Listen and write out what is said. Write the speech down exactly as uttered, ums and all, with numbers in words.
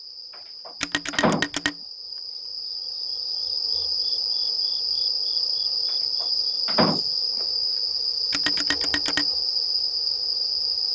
(no speech)